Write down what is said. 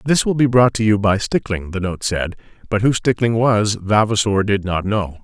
This will be brought to you by Stickling, the note said, but who Stickling was, Vavasor did not know.